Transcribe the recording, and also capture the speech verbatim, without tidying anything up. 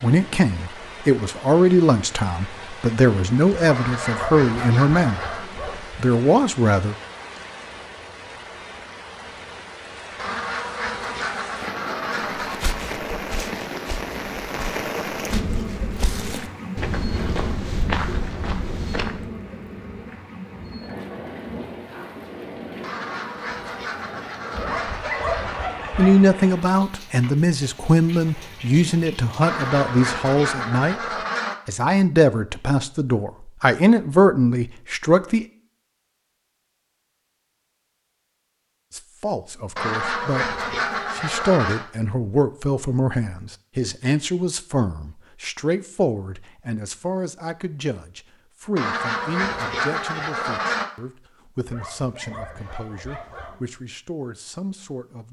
When it came, it was already lunchtime, but there was no evidence of hurry in her manner. There was, rather, I knew nothing about, and the Missus Quinlan using it to hunt about these halls at night. As I endeavored to pass the door, I inadvertently struck the... It's false, of course, but she started and her work fell from her hands. His answer was firm, straightforward, and as far as I could judge, free from any objectionable feature, with an assumption of composure which restored some sort of